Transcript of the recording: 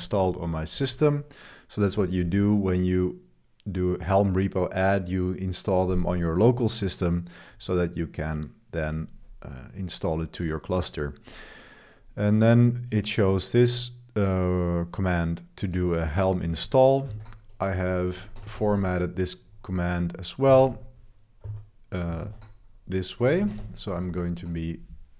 installed on my system. So that's what you do when you do Helm repo add. You install them on your local system so that you can then install it to your cluster. And then it shows this command to do a Helm install. I have formatted this command as well this way. So I'm going to be